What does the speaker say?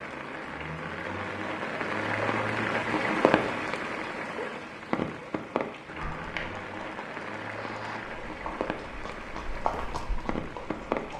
(no speech)